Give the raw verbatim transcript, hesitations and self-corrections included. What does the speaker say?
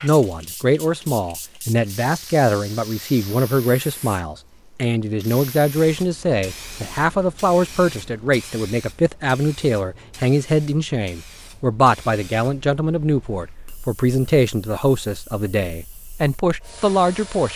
No one, great or small, in that vast gathering but received one of her gracious smiles, and it is no exaggeration to say that half of the flowers purchased at rates that would make a Fifth Avenue tailor hang his head in shame were bought by the gallant gentleman of Newport for presentation to the hostess of the day, and pushed the larger portion